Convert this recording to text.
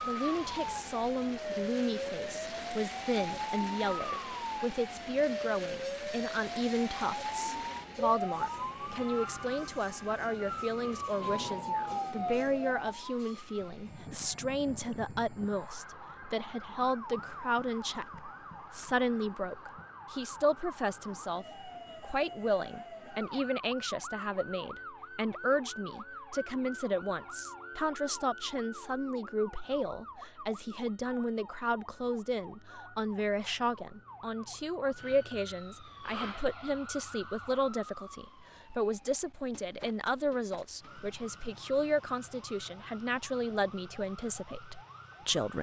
The lunatic's solemn, gloomy face was thin and yellow, with its beard growing in uneven tufts. "Valdemar, can you explain to us what are your feelings or wishes now?" The barrier of human feeling, strained to the utmost, that had held the crowd in check, suddenly broke. He still professed himself quite willing and even anxious to have it made, and urged me to commence it at once. Tantra Stopchin suddenly grew pale, as he had done when the crowd closed in on Vereshchagin. On 2 or 3 occasions I had put him to sleep with little difficulty, but was disappointed in other results which his peculiar constitution had naturally led me to anticipate. "Children,"